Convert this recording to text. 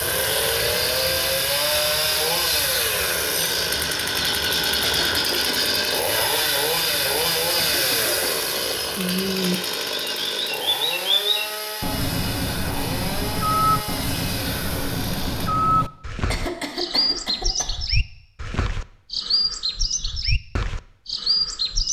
(no speech)